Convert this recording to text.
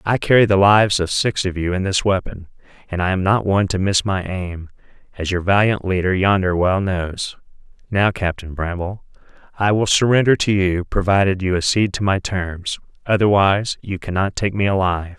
I carry the lives of 6 of you in this weapon, and I am not one to miss my aim, as your valiant leader yonder well knows. Now, Captain Bramble, I will surrender to you, provided you accede to my terms. Otherwise, you cannot take me alive.